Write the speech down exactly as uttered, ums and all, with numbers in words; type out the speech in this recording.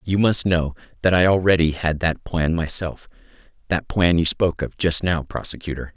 You must know that I already had that plan myself. That plan you spoke of just now, prosecutor.